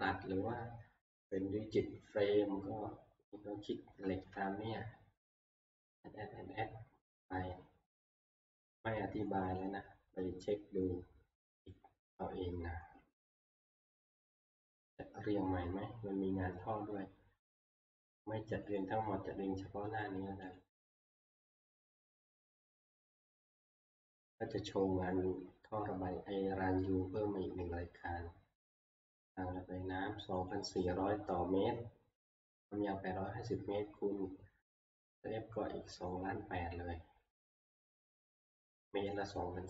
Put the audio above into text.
ตัดหรือว่าเป็นด้วยจิตเฟรมก็คิดเหล็กตามเนี่ยแอดไปไม่อธิบายแล้วนะไปเช็คดูเอาเองนะจะเรียงใหม่ไหมมันมีงานท่อด้วยไม่จัดเรียงทั้งหมดจัดเรียงเฉพาะหน้านี้นะก็จะโชว์งานท่อระบายไอรันยูเพิ่มมาอีก1รายการทางระบายน้ำ 2,400 ต่อเมตรความยาว850 เมตรคูณเอฟก็อีก2,800,000เลยเมตรละ 2,400